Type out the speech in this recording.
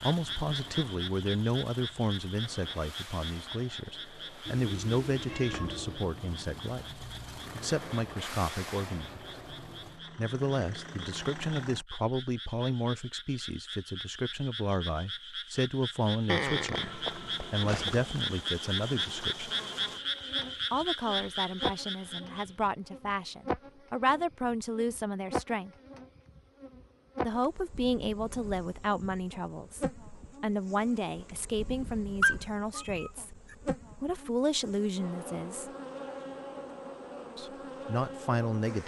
Almost positively were there no other forms of insect life upon these glaciers, and there was no vegetation to support insect life, except microscopic organisms. Nevertheless, the description of this probably polymorphic species fits a description of larvae said to have fallen in Switzerland, and less definitely fits another description. All the colors that Impressionism has brought into fashion are rather prone to lose some of their strength. The hope of being able to live without money troubles, and of one day escaping from these eternal straits. What a foolish illusion this is. Not final negative.